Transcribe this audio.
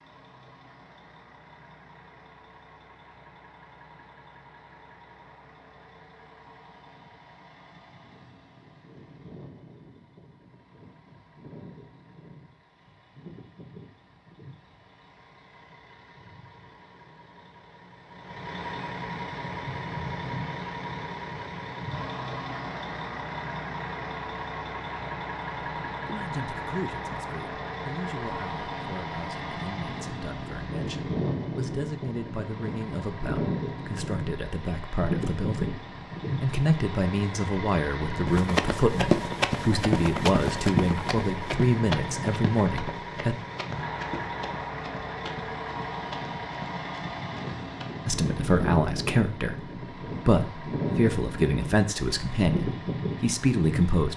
Jump to conclusions is great. The usual hour for arousing the inmates of Dunfern Mansion was designated by the ringing of a bell constructed at the back part of the building, and connected by means of a wire with the room of the footman, whose duty it was to ring fully 3 minutes every morning at estimate of her ally's character. But, fearful of giving offense to his companion, he speedily composed